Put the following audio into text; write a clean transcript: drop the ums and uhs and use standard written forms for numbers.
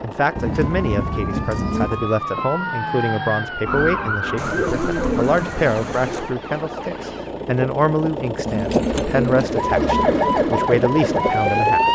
In fact, a good many of Katie's presents had to be left at home, including a bronze paperweight in the shape of a griffin, a large pair of brass screw candlesticks, and an ormolu inkstand with a pen rest attached, which weighed at least 1.5 pounds.